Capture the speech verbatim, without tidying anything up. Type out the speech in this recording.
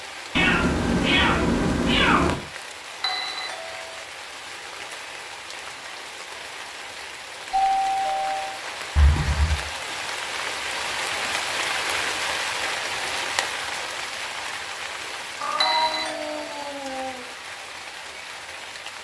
(no speech)